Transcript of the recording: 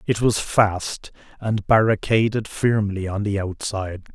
It was fast and barricaded firmly on the outside.